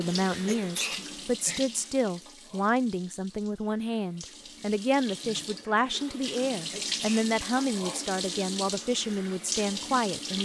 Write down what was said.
the mountaineers, but stood still, winding something with one hand. And again the fish would flash into the air, and then that humming would start again while the fishermen would stand quiet and